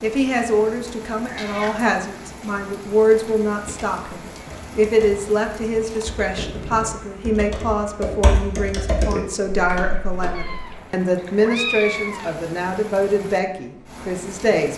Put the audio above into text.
If he has orders to come at all hazards, my words will not stop him. If it is left to his discretion, possibly he may pause before he brings upon so dire a calamity. And the ministrations of the now devoted Becky, Chris's Days,